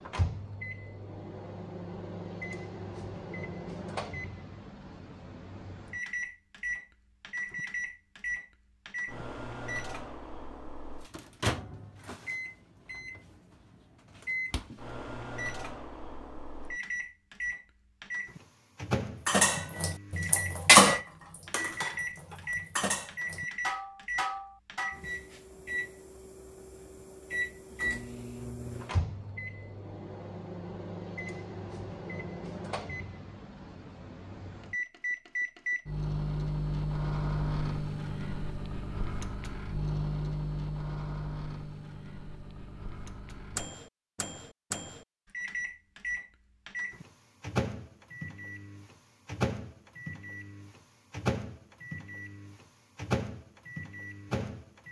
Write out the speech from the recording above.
(no speech)